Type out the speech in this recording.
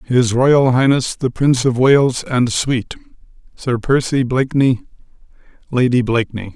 His Royal Highness the Prince of Wales and Suite, Sir Percy Blakeney, Lady Blakeney.